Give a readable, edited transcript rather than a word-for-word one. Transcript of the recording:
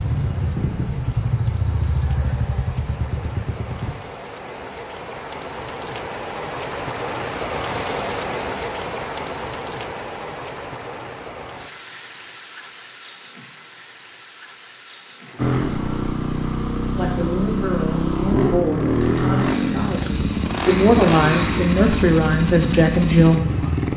Like a little girl on a board with modern technology, immortalized in nursery rhymes as Jack and Jill.